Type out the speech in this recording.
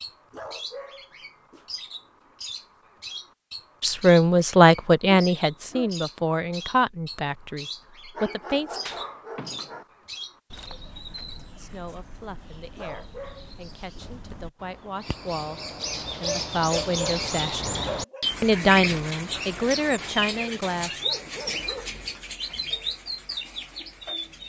The room was like what Annie had seen before in cotton factories, with a faint snow of fluff in the air, and catching to the whitewashed walls and the foul window sashes. In a dining room, a glitter of china and glass